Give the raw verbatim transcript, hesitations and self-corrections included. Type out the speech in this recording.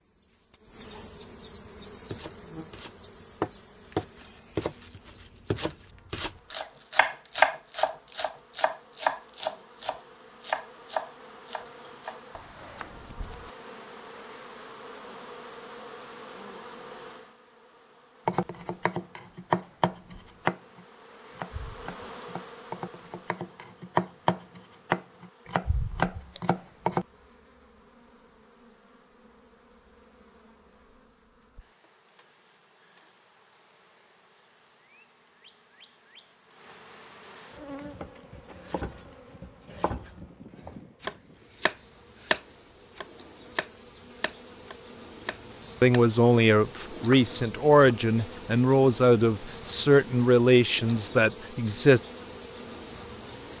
Was only of recent origin and rose out of certain relations that exist